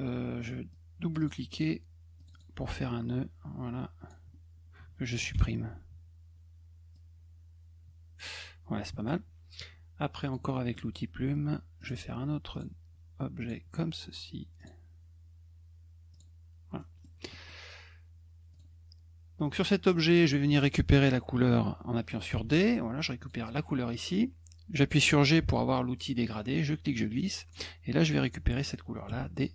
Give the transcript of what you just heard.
je vais double-cliquer pour faire un nœud, voilà, que je supprime. Ouais, c'est pas mal. Après, encore avec l'outil plume, je vais faire un autre objet comme ceci. Voilà. Donc sur cet objet, je vais venir récupérer la couleur en appuyant sur D. Voilà, je récupère la couleur ici. J'appuie sur G pour avoir l'outil dégradé, je clique, je glisse, et là je vais récupérer cette couleur-là,